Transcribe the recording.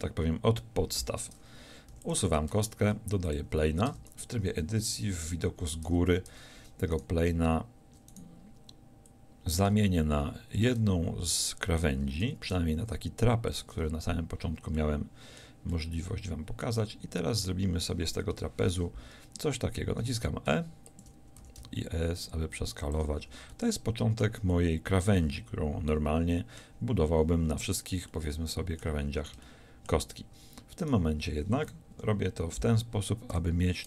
tak powiem, od podstaw. Usuwam kostkę, dodaję plane'a. W trybie edycji w widoku z góry tego plane'a zamienię na jedną z krawędzi, przynajmniej na taki trapez, który na samym początku miałem możliwość Wam pokazać. I teraz zrobimy sobie z tego trapezu coś takiego. Naciskam E i S, aby przeskalować. To jest początek mojej krawędzi, którą normalnie budowałbym na wszystkich, powiedzmy sobie, krawędziach kostki. W tym momencie jednak robię to w ten sposób, aby mieć